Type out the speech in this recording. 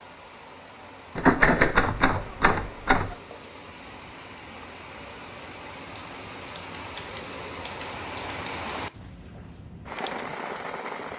(no speech)